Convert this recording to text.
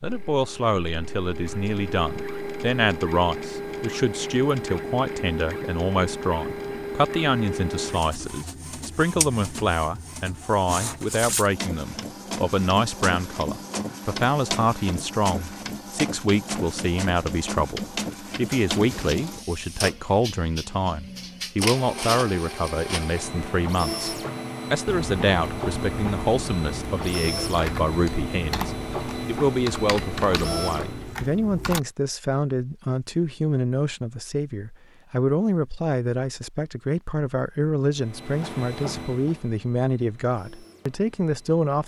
Let it boil slowly until it is nearly done. Then add the rice, which should stew until quite tender and almost dry. Cut the onions into slices, sprinkle them with flour and fry, without breaking them, of a nice brown colour. For Fowler's hearty and strong, 6 weeks will see him out of his trouble. If he is weakly or should take cold during the time, he will not thoroughly recover in less than 3 months. As there is a doubt respecting the wholesomeness of the eggs laid by rupee hens, it will be as well to throw them away. If anyone thinks this founded on too human a notion of the Saviour, I would only reply that I suspect a great part of our irreligion springs from our disbelief in the humanity of God. By taking the stone off